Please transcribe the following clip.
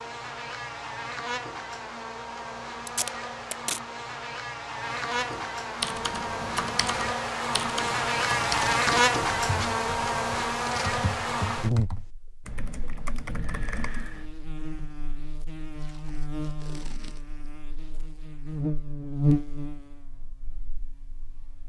(no speech)